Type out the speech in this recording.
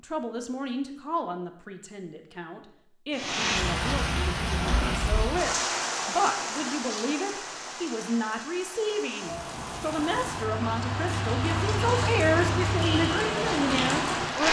trouble this morning to call on the pretended Count, if he were so rich. But, would you believe it? He was not receiving. So the master of Monte Cristo gives him those airs between the dream and